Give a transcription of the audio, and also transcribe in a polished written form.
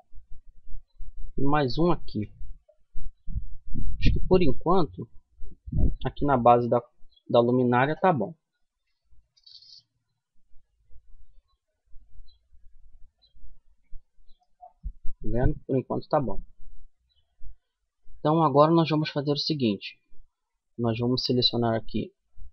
E mais um aqui. Acho que por enquanto, aqui na base da luminária tá bom. Tá vendo? Por enquanto tá bom. Então agora nós vamos fazer o seguinte. Nós vamos selecionar aqui